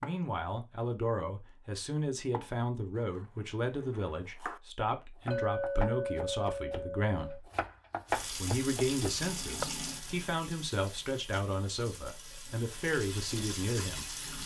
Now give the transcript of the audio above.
Meanwhile, Alidoro, as soon as he had found the road which led to the village, stopped and dropped Pinocchio softly to the ground. When he regained his senses, he found himself stretched out on a sofa, and a fairy was seated near him.